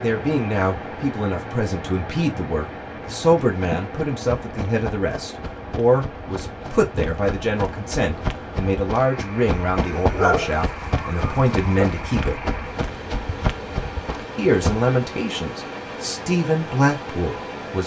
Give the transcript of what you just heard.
There being now people enough present to impede the work, the sobered man put himself at the head of the rest, or was put there by the general consent, and made a large ring round the old house shaft, and appointed men to keep it. Tears and lamentations. Stephen Blackpool was